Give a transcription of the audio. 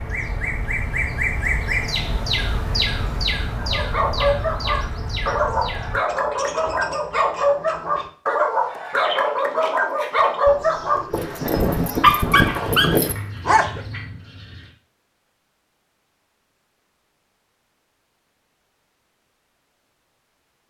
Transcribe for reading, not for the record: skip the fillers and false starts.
(no speech)